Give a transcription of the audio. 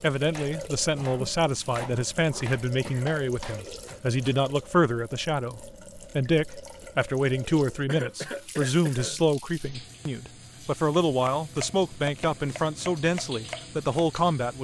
Evidently, the sentinel was satisfied that his fancy had been making merry with him, as he did not look further at the shadow, and Dick, after waiting 2 or 3 minutes, resumed his slow creeping. But for a little while, the smoke banked up in front so densely that the whole combat was